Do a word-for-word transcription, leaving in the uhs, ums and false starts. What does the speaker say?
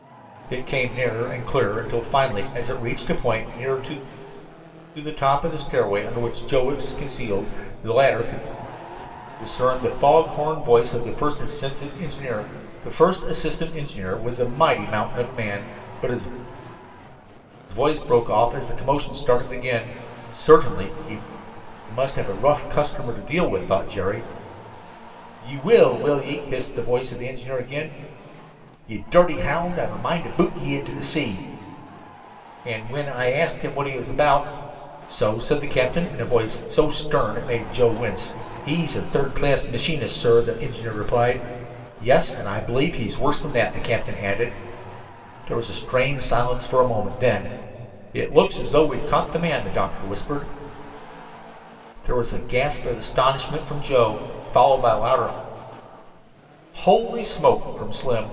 It came nearer and clearer until finally, as it reached a point nearer to, to the top of the stairway under which Joe was concealed, the latter could discern the fog-horn voice of the first assistant engineer. The first assistant engineer was a mighty mountain of man, but his voice broke off as the commotion started again. Certainly, he must have a rough customer to deal with, thought Jerry. "You will, will ye?" hissed the voice of the engineer again. "You dirty hound, I've a mind to boot ye into the sea." And when I asked him what he was about, "So," said the captain, in a voice so stern it made Joe wince. "He's a third-class machinist, sir," the engineer replied. "Yes, and I believe he's worse than that," the captain added. There was a strained silence for a moment. Then, "It looks as though we've caught the man," the doctor whispered. There was a gasp of astonishment from Joe, followed by a louder "Holy smoke!" from Slim.